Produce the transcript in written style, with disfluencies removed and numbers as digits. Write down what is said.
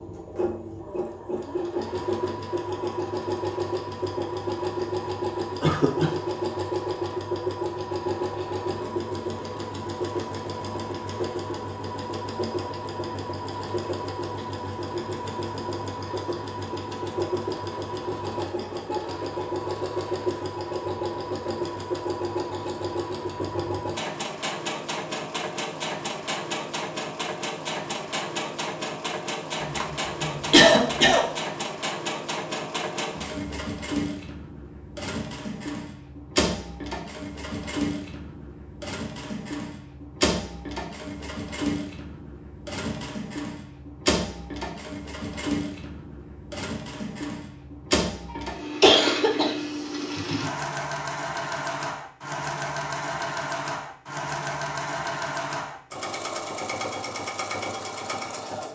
(no speech)